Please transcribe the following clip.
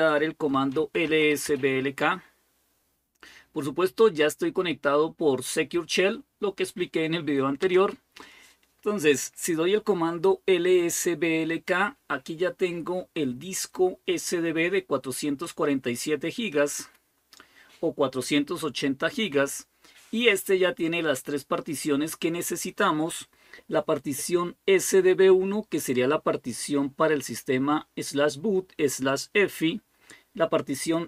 dar el comando lsblk. Por supuesto, ya estoy conectado por Secure Shell, lo que expliqué en el video anterior. Entonces, si doy el comando lsblk, aquí ya tengo el disco SDB de 447 GB o 480 GB. Y este ya tiene las 3 particiones que necesitamos. La partición SDB1, que sería la partición para el sistema /boot/EFI. La partición